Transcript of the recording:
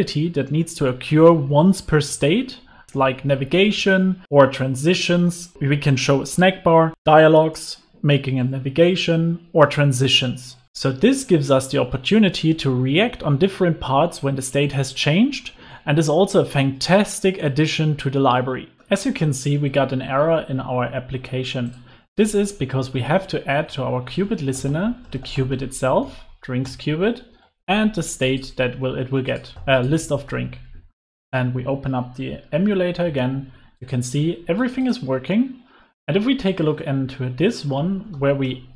that needs to occur once per state, like navigation or transitions. We can show a snack bar, dialogues, making a navigation, or transitions. So this gives us the opportunity to react on different parts when the state has changed, and is also a fantastic addition to the library. As you can see, we got an error in our application. This is because we have to add to our qubit listener the qubit itself, drinks qubit, and the state that it will get, a list of drink. And we open up the emulator again. You can see everything is working. And if we take a look into this one, where we